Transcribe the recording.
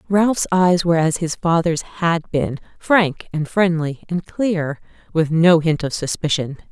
Ralph's eyes were as his father's had been, frank and friendly and clear, with no hint of suspicion.